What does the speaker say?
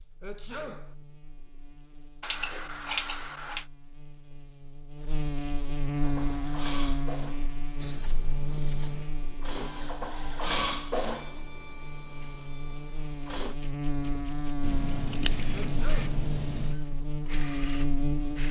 (no speech)